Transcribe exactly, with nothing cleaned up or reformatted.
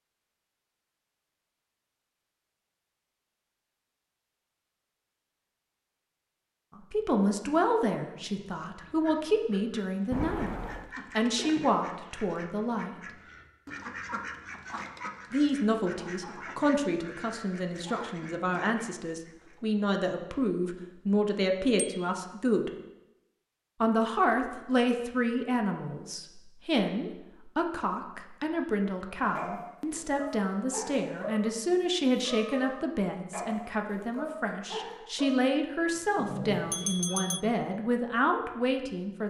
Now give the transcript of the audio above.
People must dwell there, she thought, who will keep me during the night. And she walked toward the light. These novelties, contrary to the customs and instructions of our ancestors, we neither approve, nor do they appear to us good. On the hearth lay three animals, hen, a cock, and a brindled cow, and stepped down the stair, and as soon as she had shaken up the beds and covered them afresh, she laid herself down in one bed without waiting for